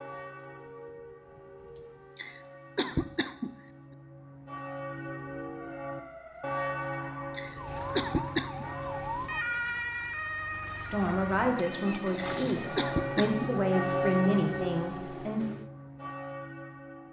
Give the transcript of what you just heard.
Storm arises from towards the east, whence the waves bring many things, and